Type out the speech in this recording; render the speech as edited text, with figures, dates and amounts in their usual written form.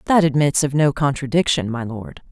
That admits of no contradiction, my lord.